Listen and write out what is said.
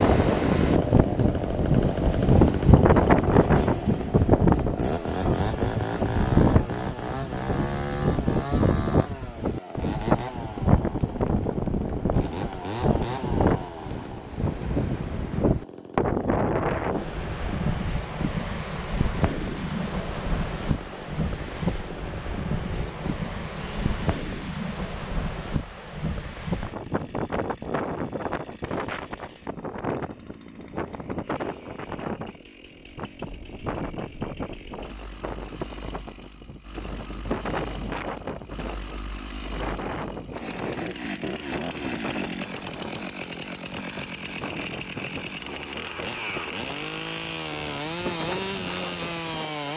(no speech)